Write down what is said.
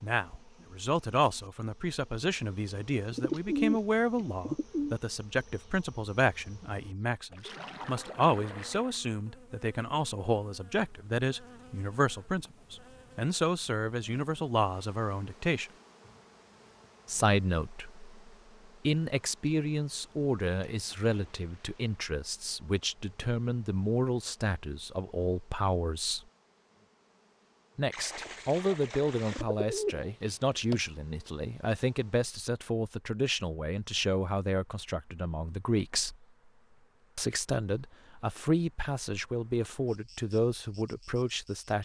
Now, it resulted also from the presupposition of these ideas that we became aware of a law that the subjective principles of action, i.e. maxims, must always be so assumed that they can also hold as objective, that is, universal principles, and so serve as universal laws of our own dictation. Side note. In experience, order is relative to interests which determine the moral status of all powers. Next, although the building on palaestra is not usual in Italy, I think it best to set forth the traditional way and to show how they are constructed among the Greeks. As extended, a free passage will be afforded to those who would approach the statue